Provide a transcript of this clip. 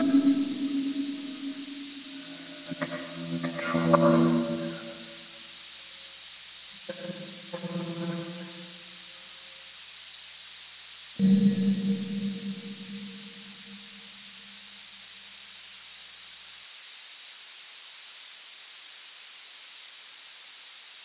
(no speech)